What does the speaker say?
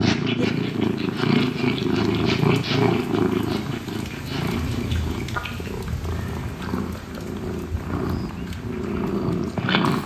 (no speech)